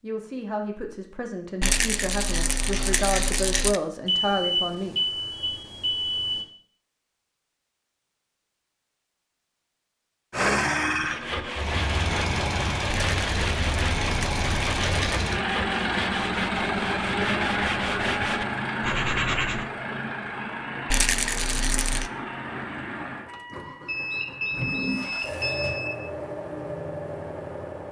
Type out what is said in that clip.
You will see how he puts his present and his future happiness with regard to both worlds entirely upon me.